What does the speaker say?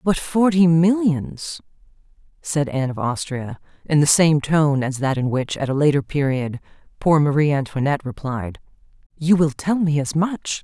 "But 40 millions," said Anne of Austria, in the same tone as that in which, at a later period, poor Marie Antoinette replied, "You will tell me as much."